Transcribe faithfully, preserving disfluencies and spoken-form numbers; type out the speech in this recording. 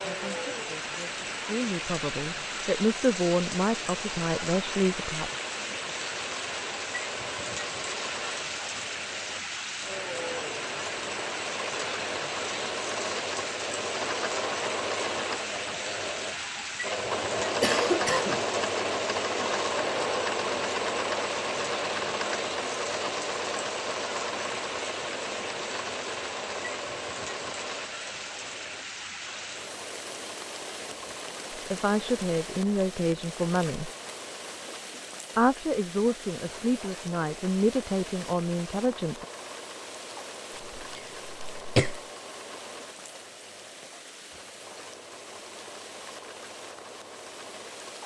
Extremely probable that Mister Vaughn might occupy Lashley's apartment. If I should have any occasion for money. After exhausting a sleepless night and meditating on the intelligence